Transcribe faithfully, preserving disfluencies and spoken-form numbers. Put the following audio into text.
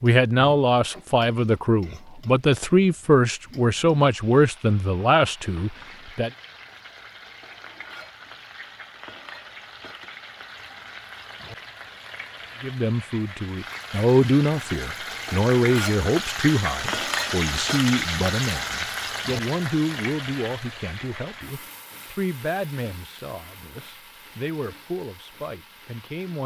We had now lost five of the crew, but the three first were so much worse than the last two that give them food to eat. Oh, do not fear, nor raise your hopes too high, for you see but a man, yet one who will do all he can to help you. Three bad men saw this. They were full of spite, and came one